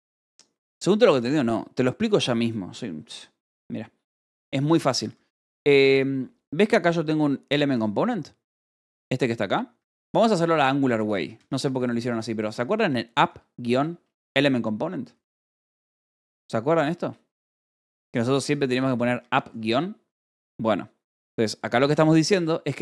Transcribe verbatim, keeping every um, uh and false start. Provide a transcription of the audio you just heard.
Según todo lo que te digo, no. Te lo explico ya mismo. Soy, mira, es muy fácil. Eh, ¿Ves que acá yo tengo un element component? Este que está acá. Vamos a hacerlo a la Angular way. No sé por qué no lo hicieron así, pero ¿se acuerdan el app-element component? ¿Se acuerdan esto? Que nosotros siempre teníamos que poner app-. Bueno, entonces acá lo que estamos diciendo es que